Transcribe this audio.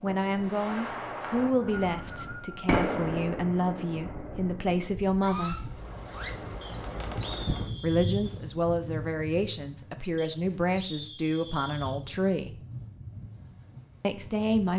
When I am gone, who will be left to care for you and love you in the place of your mother? Religions, as well as their variations, appear as new branches do upon an old tree. Next day, my